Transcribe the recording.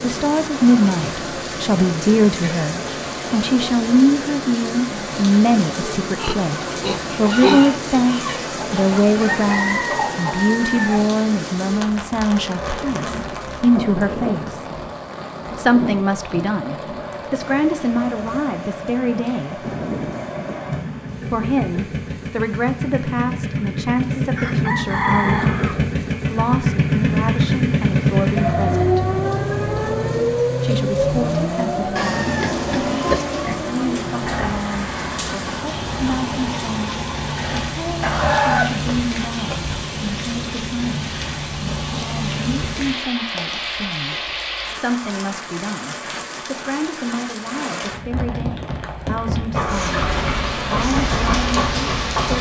The stars of midnight shall be dear to her, and she shall leave her here in many a secret place, where rivulet sank, their wayward round, and beauty born of murmuring sound shall pass into her face. Something must be done. This Grandison might arrive this very day. For him, the regrets of the past and the chances of the future are lost in the ravishing and absorbing present. She shall be sporting as before, the singing flocks along, or hush the mountain song, or how shall be the breezing dawn, and change the time, while dreamsome sunset sing. Something must be done. This Grandison might arrive this very day. 1,000 songs, all with love and peace,